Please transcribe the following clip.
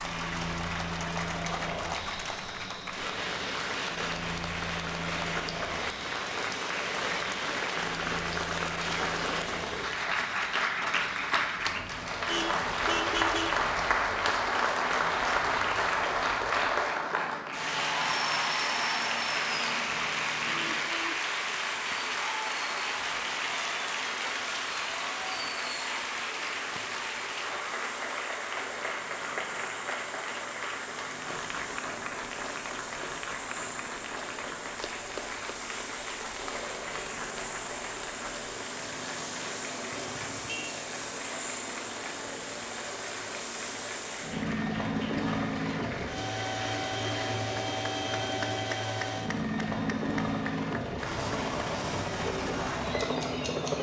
(no speech)